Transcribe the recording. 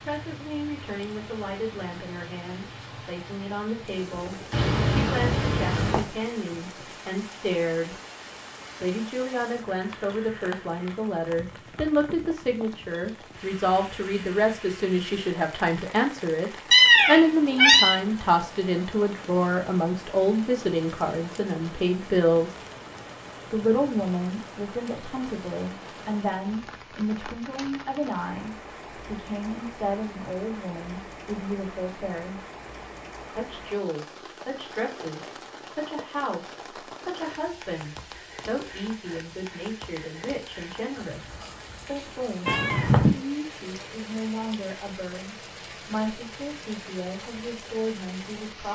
Presently returning with the lighted lamp in her hand, placing it on the table, she glanced at Jack's companion, and stared. Lady Juliana glanced over the first line of the letter, then looked at the signature, resolved to read the rest as soon as she should have time to answer it, and in the meantime tossed it into a drawer amongst old visiting cards and unpaid bills. The little woman listened attentively, and then, in the twinkling of an eye, became instead of an old woman a beautiful fairy. Such jewels, such dresses, such a house, such a husband, so easy and good-natured and rich and generous. Therefore, Queen Peace is no longer a bird. My sister Theseus has restored him to his